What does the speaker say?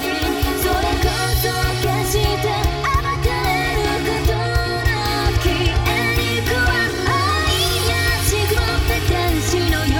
(no speech)